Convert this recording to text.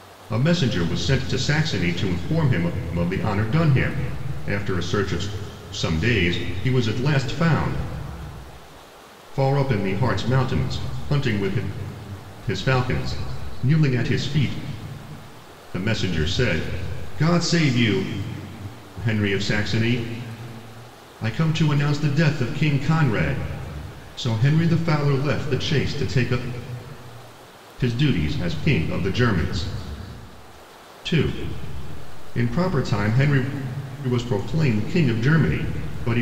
A messenger was sent to Saxony to inform him of the honor done him. After a search of some days, he was at last found. Far up in the Harz Mountains, hunting with his falcons, kneeling at his feet. The messenger said, "God save you, Henry of Saxony. I come to announce the death of King Conrad." So Henry the Fowler left the chase to take up his duties as king of the Germans. 2. In proper time, Henry was proclaimed king of Germany, but he